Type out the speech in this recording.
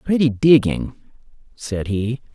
"Pretty digging," said he.